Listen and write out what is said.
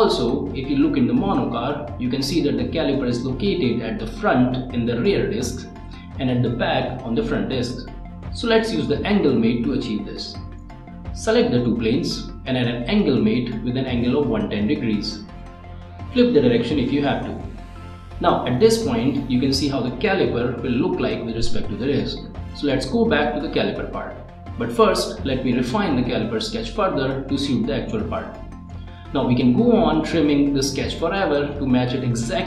Also, if you look in the monocar, you can see that the caliper is located at the front in the rear discs and at the back on the front discs. So let's use the angle mate to achieve this. Select the two planes and add an angle mate with an angle of 110 degrees. Flip the direction if you have to. Now at this point, you can see how the caliper will look like with respect to the disc. So let's go back to the caliper part. But first, let me refine the caliper sketch further to suit the actual part. Now we can go on trimming the sketch forever to match it exactly